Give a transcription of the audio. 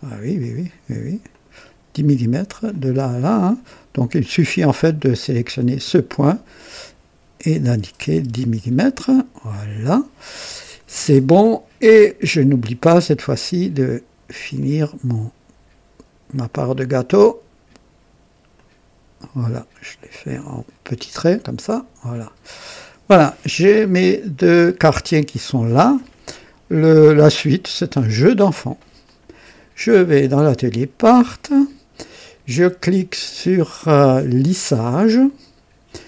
Ah oui. 10 mm de là à là. Hein. Donc il suffit en fait de sélectionner ce point et d'indiquer 10 mm. Voilà. C'est bon. Et je n'oublie pas cette fois-ci de finir ma part de gâteau. Voilà, je l'ai fait en petits traits comme ça. Voilà, j'ai mes 2 quartiers qui sont là. La suite, c'est un jeu d'enfant. Je vais dans l'atelier Part. Je clique sur lissage.